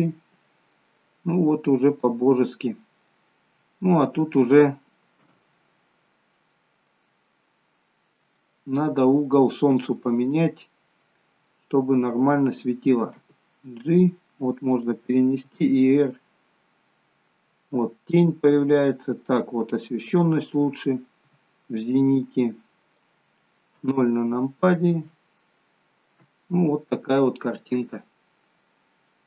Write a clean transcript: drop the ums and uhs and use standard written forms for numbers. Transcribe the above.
Ну вот уже по-божески. Ну а тут уже надо угол солнцу поменять, чтобы нормально светило. G, вот можно перенести, и R. Вот тень появляется. Так, вот освещенность лучше в зените. 0 на нампаде. Ну вот такая вот картинка.